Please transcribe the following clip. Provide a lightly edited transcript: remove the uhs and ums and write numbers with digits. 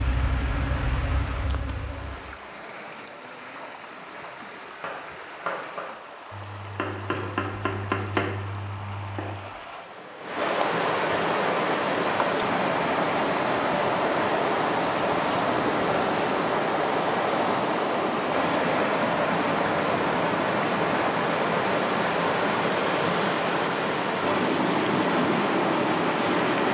(no speech)